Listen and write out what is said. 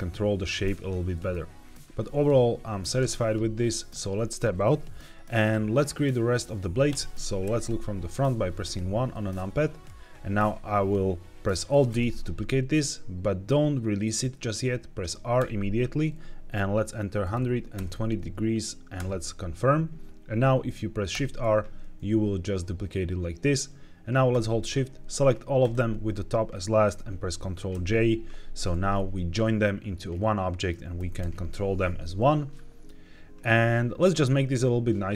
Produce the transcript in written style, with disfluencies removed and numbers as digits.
control the shape a little bit better. But overall, I'm satisfied with this, so let's step out and let's create the rest of the blades. So let's look from the front by pressing 1 on a numpad, and now I will press Alt-D to duplicate this, but don't release it just yet. Press R immediately and let's enter 120 degrees and let's confirm. And now if you press Shift R, you will just duplicate it like this. And now let's hold Shift, select all of them with the top as last and press Ctrl J. So now we join them into one object and we can control them as one. And let's just make this a little bit nicer.